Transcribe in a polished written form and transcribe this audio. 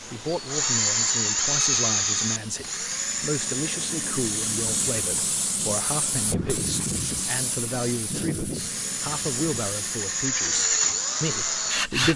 We bought watermelons nearly twice as large as a man's head, most deliciously cool and well flavoured, for a halfpenny a piece, and for the value of 3 bits, half a wheelbarrow full of peaches.